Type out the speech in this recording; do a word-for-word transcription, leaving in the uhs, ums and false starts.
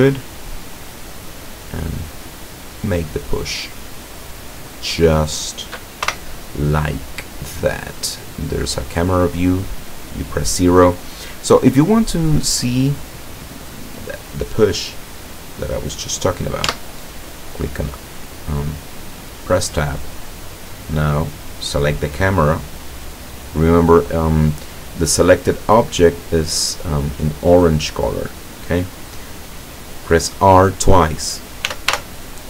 and make the push just like that. There's a camera view, you press zero. So if you want to see the push that I was just talking about, click on um, press tab. Now select the camera. Remember, um, the selected object is um, in orange color. Okay, press R twice.